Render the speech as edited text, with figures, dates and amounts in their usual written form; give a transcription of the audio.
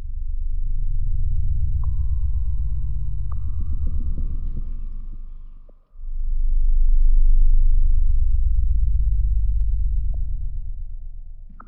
(no speech)